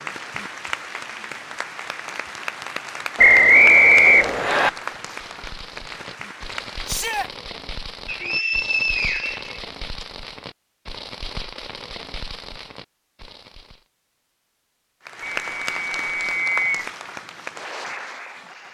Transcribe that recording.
(no speech)